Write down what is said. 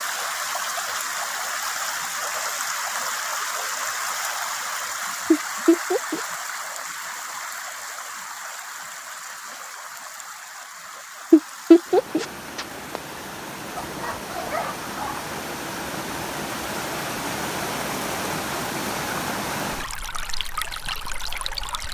(no speech)